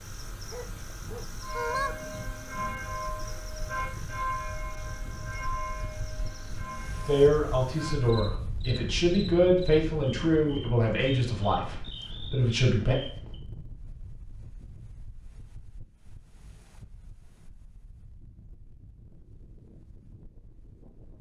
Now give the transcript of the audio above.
Fair Altisidora. If it should be good, faithful, and true, it will have ages of life. But if it should be bad...